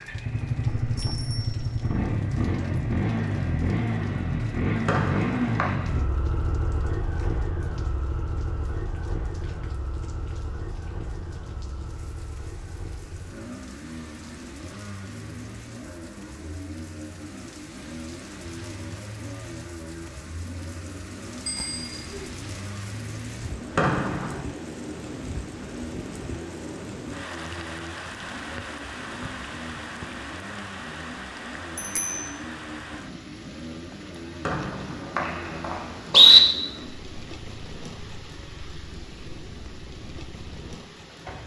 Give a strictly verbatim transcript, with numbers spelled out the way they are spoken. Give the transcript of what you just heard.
(no speech)